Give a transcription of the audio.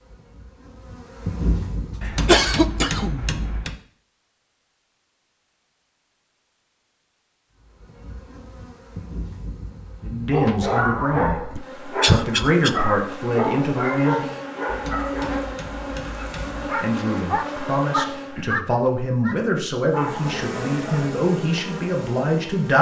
Dens underground, but the greater part fled into the land, and Reuben promised to follow him whithersoever he should lead him, though he should be obliged to die.